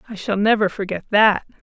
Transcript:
I shall never forget that.